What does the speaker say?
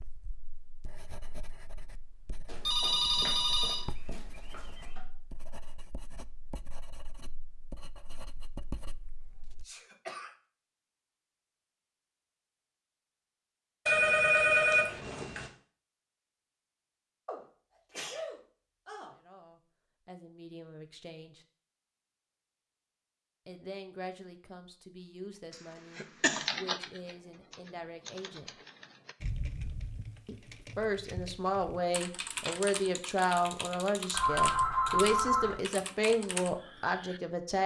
As a medium of exchange. It then gradually comes to be used as money, which is an indirect agent. First, in a small way, and worthy of trial on a larger scale, the wage system is a favorable object of attack